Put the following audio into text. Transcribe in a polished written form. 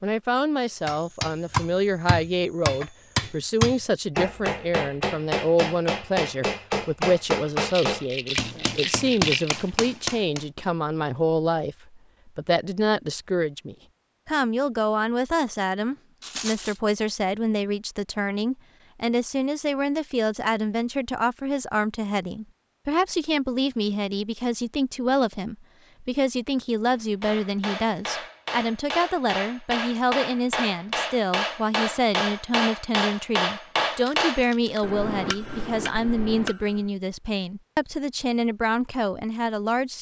When I found myself on the familiar Highgate Road, pursuing such a different errand from that old one of pleasure with which it was associated, it seemed as if a complete change had come on my whole life. But that did not discourage me. "Come, you'll go on with us, Adam," Mr. Poyser said when they reached the turning, and as soon as they were in the fields Adam ventured to offer his arm to Hetty. "Perhaps you can't believe me, Hetty, because you think too well of him, because you think he loves you better than he does." Adam took out the letter, but he held it in his hand still, while he said in a tone of tender entreaty, "Don't you bear me ill will, Hetty, because I'm the means of bringing you this pain." Up to the chin in a brown coat and had a large